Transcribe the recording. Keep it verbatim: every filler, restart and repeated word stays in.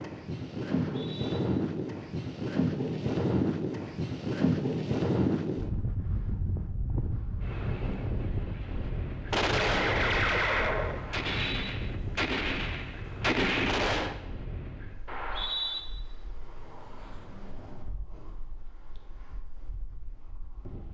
(no speech)